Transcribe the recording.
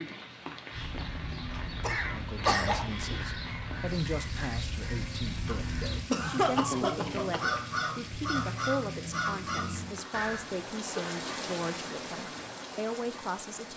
Uncle John's nieces, having just passed her 18th birthday. She then spoke of the letter, repeating the whole of its contents as far as they concerned George Wickham. I always process it